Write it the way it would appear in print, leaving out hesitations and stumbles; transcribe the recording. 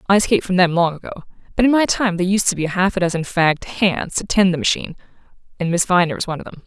I escaped from them long ago, but in my time there used to be 6 fagged hands to tend the machine, and Miss Viner was one of them.